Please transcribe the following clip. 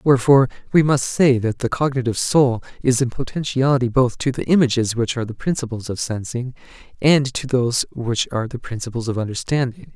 Wherefore, we must say that the cognitive soul is in potentiality both to the images which are the principles of sensing, and to those which are the principles of understanding.